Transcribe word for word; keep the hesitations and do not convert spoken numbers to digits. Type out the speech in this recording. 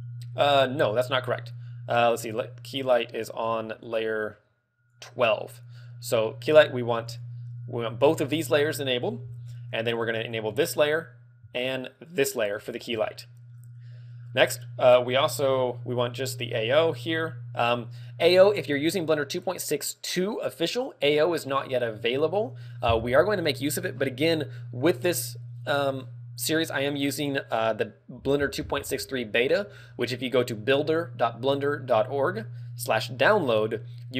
Uh, no, that's not correct. Uh, let's see, key light is on layer twelve. So key light, we want, we want both of these layers enabled, and then we're going to enable this layer and this layer for the key light. Next, uh, we also, we want just the A O here. Um, A O, if you're using Blender two point six two official, A O is not yet available. Uh, we are going to make use of it, but again, with this um, series, I am using uh, the Blender two point six three beta, which if you go to builder dot blender dot org slash download, you